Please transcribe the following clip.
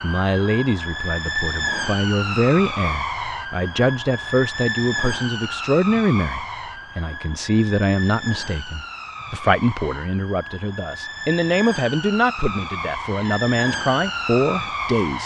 "My ladies," replied the porter, "by your very air, I judged at first that you were persons of extraordinary merit, and I conceive that I am not mistaken." The frightened porter interrupted her thus: "In the name of heaven, do not put me to death for another man's crime, or days